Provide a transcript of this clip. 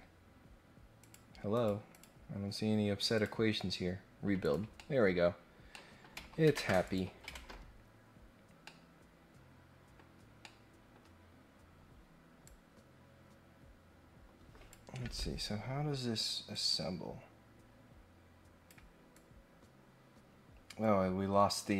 Hello? I don't see any upset equations here. Rebuild. There we go. It's happy. Let's see, so how does this assemble? Oh, we lost the